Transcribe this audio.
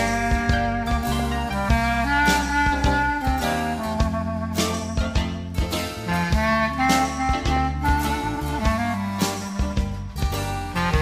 (no speech)